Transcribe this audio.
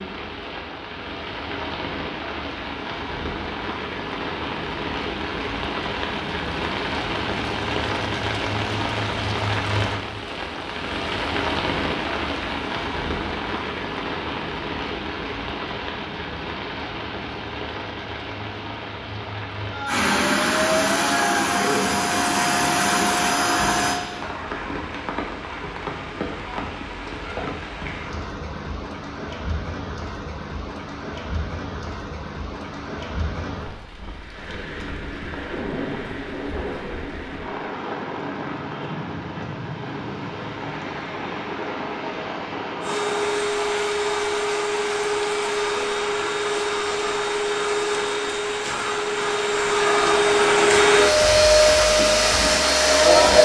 (no speech)